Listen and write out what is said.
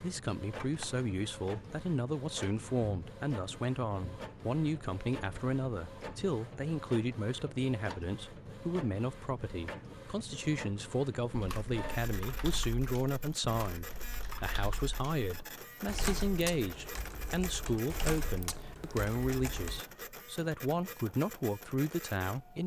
This company proved so useful that another was soon formed, and thus went on, one new company after another, till they included most of the inhabitants who were men of property. Constitutions for the government of the academy were soon drawn up and signed. A house was hired, masters engaged, and the school opened, growing religious, so that one could not walk through the town in